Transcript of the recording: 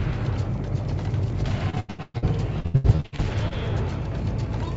(no speech)